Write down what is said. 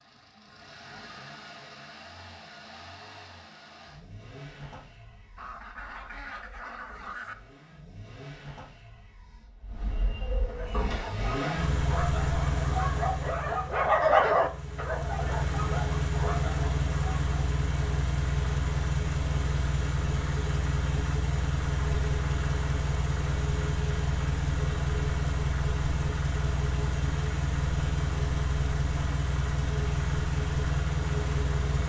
(no speech)